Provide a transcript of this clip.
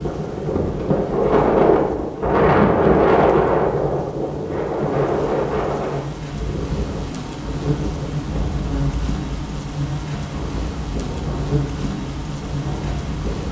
(no speech)